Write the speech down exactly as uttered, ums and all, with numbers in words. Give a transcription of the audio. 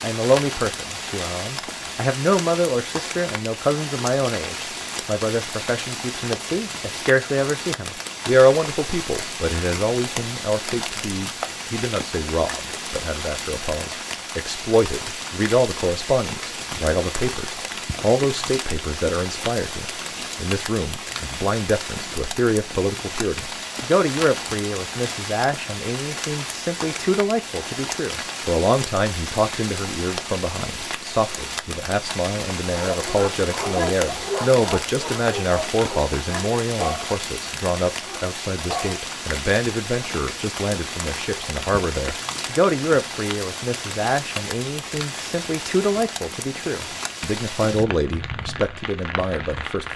I am a lonely person, she went on. I have no mother or sister and no cousins of my own age. My brother's profession keeps him at sea. I scarcely ever see him. We are a wonderful people, but it has always been our fate to be, he did not say robbed, but added after a pause, exploited. Read all the correspondence. Write all the papers. All those state papers that are inspired you. In this room, in blind deference to a theory of political purity. To go to Europe for a year with Missus Ashe and Amy seemed simply too delightful to be true. For a long time he talked into her ear from behind, softly, with a half-smile and an air of apologetic familiarity. No, but just imagine our forefathers in morions and corsets drawn up outside this gate, and a band of adventurers just landed from their ships in the harbor there. To go to Europe for a year with Missus Ashe and Amy seemed simply too delightful to be true. A dignified old lady, respected and admired by the first